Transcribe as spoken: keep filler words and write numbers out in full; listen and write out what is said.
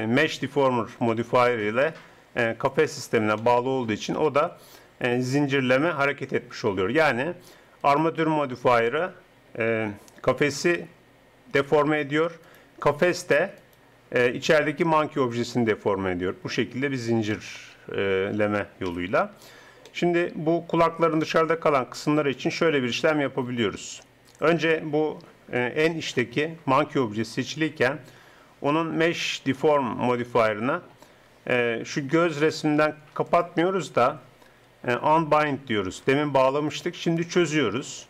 Mesh Deformer modifier ile e, kafes sistemine bağlı olduğu için o da e, zincirleme hareket etmiş oluyor. Yani armatür modifier'ı e, kafesi deforme ediyor. Kafes de e, içerideki monkey objesini deforme ediyor. Bu şekilde bir zincirleme yoluyla. Şimdi bu kulakların dışarıda kalan kısımları için şöyle bir işlem yapabiliyoruz. Önce bu e, en içteki monkey objesi seçiliyken onun Mesh Deform modifier'ına e, şu göz resminden kapatmıyoruz da e, unbind diyoruz. Demin bağlamıştık. Şimdi çözüyoruz.